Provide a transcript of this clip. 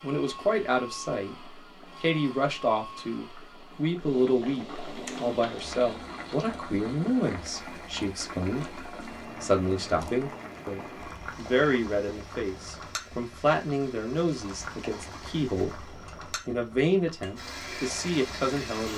When it was quite out of sight, Katie rushed off to weep a little weep all by herself. "What a queer noise," she exclaimed, suddenly stopping, very red in the face, from flattening their noses against the keyhole, in a vain attempt to see if Cousin Helen